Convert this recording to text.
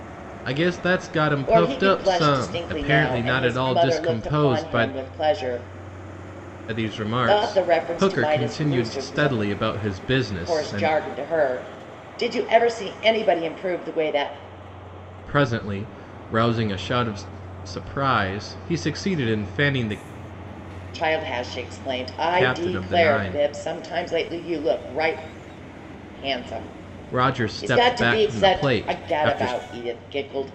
I guess that's got him puffed up some, apparently not at all discomposed by these remarks. Hooker continued steadily about his business. Of course, jargon to her. Did you ever see anybody improve the way that? Presently, rousing a shout of surprise, he succeeded in fanning the child has, she explained. I declare, Bibb, sometimes lately you look right handsome. Roger stepped back from the plate. I got about, Edith giggled.